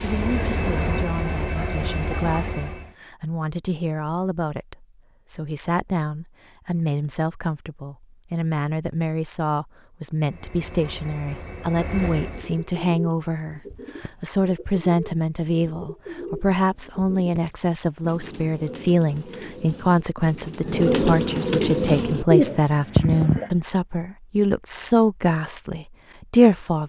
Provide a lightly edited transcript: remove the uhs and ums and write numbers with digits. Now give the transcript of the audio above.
He was interested in John Milton's mission to Glasgow, and wanted to hear all about it. So he sat down and made himself comfortable, in a manner that Mary saw was meant to be stationary. A leaden weight seemed to hang over her, a sort of presentiment of evil, or perhaps only an excess of low-spirited feeling in consequence of the 2 departures which had taken place that afternoon. "And supper, you looked so ghastly. Dear father,